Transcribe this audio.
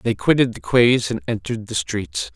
They quitted the quays and entered the streets.